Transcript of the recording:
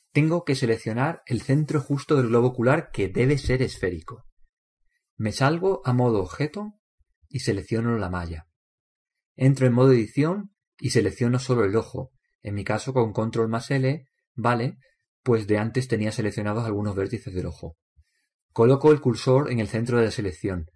tengo que seleccionar el centro justo del globo ocular que debe ser esférico. Me salgo a modo objeto y selecciono la malla. Entro en modo edición y selecciono solo el ojo. En mi caso con Control+L, vale, pues de antes tenía seleccionados algunos vértices del ojo. Coloco el cursor en el centro de la selección